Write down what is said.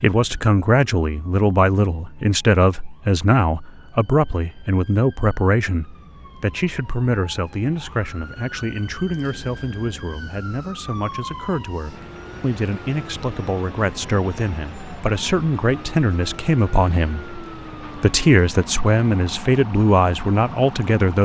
It was to come gradually, little by little, instead of, as now, abruptly and with no preparation. That she should permit herself the indiscretion of actually intruding herself into his room had never so much as occurred to her. Only did an inexplicable regret stir within him, but a certain great tenderness came upon him. The tears that swam in his faded blue eyes were not altogether those